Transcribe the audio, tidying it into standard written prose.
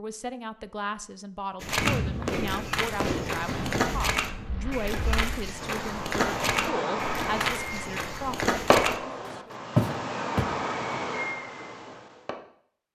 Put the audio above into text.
was setting out the glasses and bottles before them, he now poured out the driveway of the car. Joy, throwing his to within a third of the pool, as was considered proper.